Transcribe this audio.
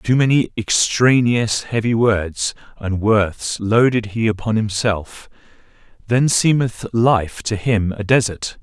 Too many extraneous heavy words and worths loaded he upon himself. Then seemeth life to him a desert,